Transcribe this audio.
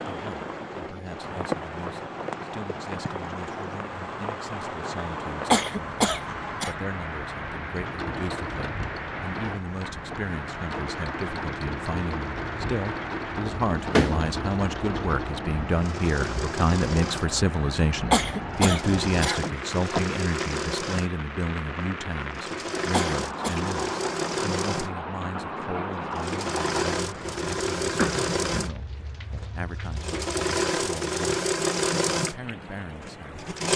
Aha, or perhaps also the most still exist in the most remote and inaccessible solitudes of the forest, but their numbers have been greatly reduced of late, and even the most experienced hunters have difficulty in finding them. Still, it is hard to realize how much good work is being done here, the kind that makes for civilization. The enthusiastic, exulting energy displayed in the building of new towns, railroads, and mills, and the opening of mines of coal and iron and advertising. Apparent barrenness